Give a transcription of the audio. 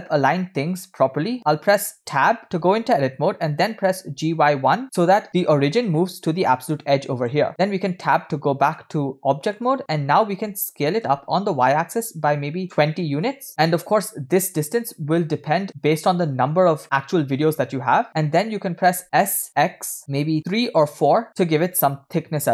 align things properly, I'll press Tab to go into edit mode and then press GY1 so that the origin moves to the absolute edge over here. Then we can tab to go back to object mode, and now we can scale it up on the y-axis by maybe 20 units. And of course, this distance will depend based on the number of actual videos that you have. And then you can press SX, maybe 3 or 4 to give it some thickness